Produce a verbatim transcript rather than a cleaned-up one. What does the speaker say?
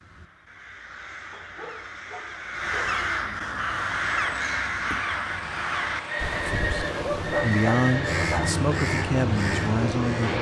From beyond, the smoke of the cabin was rising again.